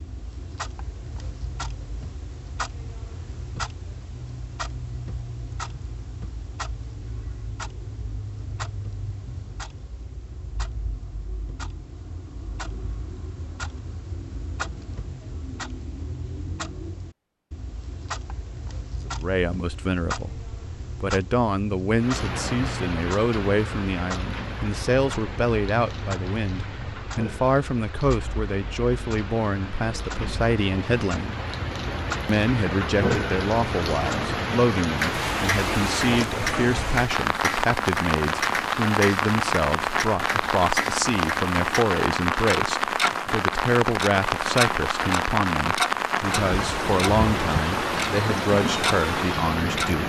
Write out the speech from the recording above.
Rhea most venerable. But at dawn the winds had ceased and they rowed away from the island, and the sails were bellied out by the wind, and far from the coast were they joyfully borne past the Poseidon headland. Men had rejected their lawful wives, loathing them, and had conceived a fierce passion for captive maids whom they themselves brought across the sea from their forays in Thrace, for the terrible wrath of Cyprus came upon them, because for a long time they had grudged her the honors due.